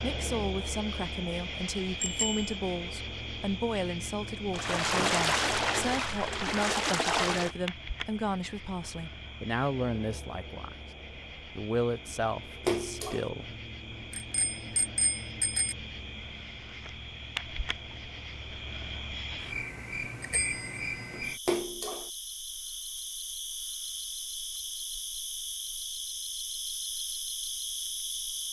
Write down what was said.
Mix all with some cracker meal until you can form into balls, and boil in salted water until done. Serve hot with melted butter poured over them, and garnish with parsley. But now learn this likewise. The will itself is still.